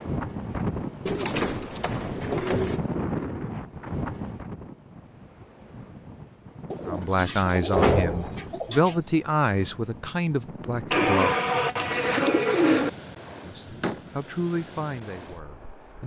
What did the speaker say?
Black eyes on him, velvety eyes with a kind of black glow. How truly fine they were.